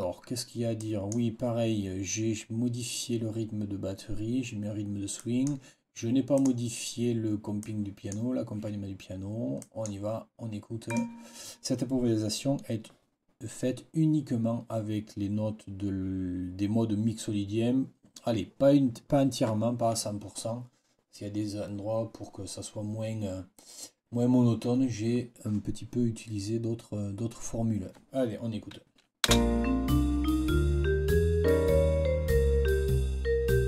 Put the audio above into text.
Alors, qu'est-ce qu'il y a à dire? Oui, pareil, j'ai modifié le rythme de batterie, j'ai mis un rythme de swing. Je n'ai pas modifié le comping du piano, l'accompagnement du piano. On y va, on écoute. Cette improvisation est faite uniquement avec les notes des modes mixolydiens. Allez, pas entièrement, pas à 100%. S'il y a des endroits pour que ça soit moins monotone, j'ai un petit peu utilisé d'autres formules. Allez, on écoute.